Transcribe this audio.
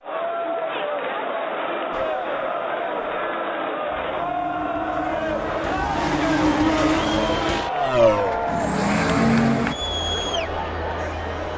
(no speech)